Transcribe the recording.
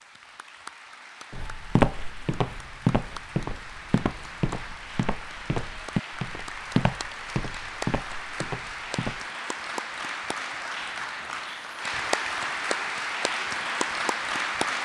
(no speech)